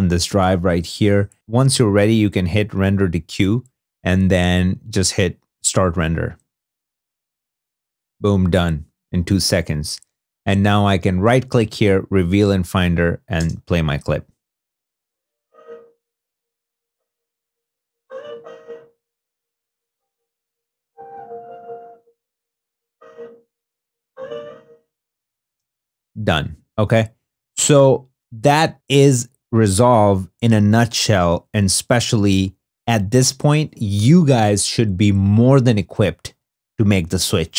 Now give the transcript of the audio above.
on this drive right here. Once you're ready, you can hit render to queue and then just hit start render. Boom, done in 2 seconds. And now I can right click here, reveal in Finder, and play my clip. Done. Okay. So that is Resolve in a nutshell. And especially at this point, you guys should be more than equipped to make the switch.